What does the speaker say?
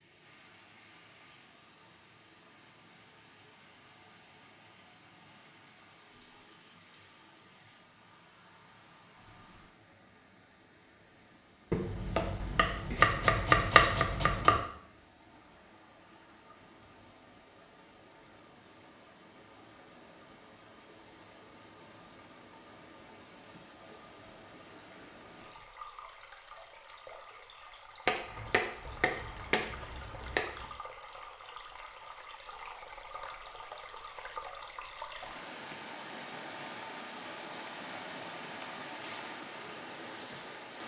(no speech)